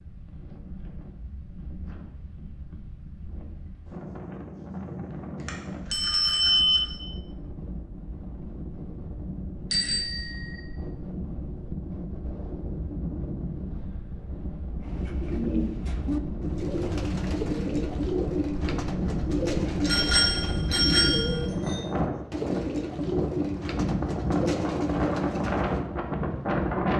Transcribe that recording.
(no speech)